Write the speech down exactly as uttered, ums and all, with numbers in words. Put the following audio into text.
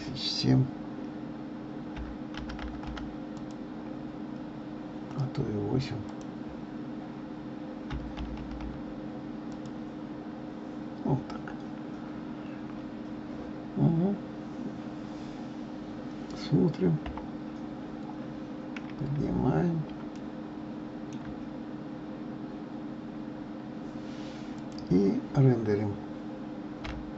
семь. А то и восемь. Вот так. Угу. Смотрим. Поднимаем. И рендерим.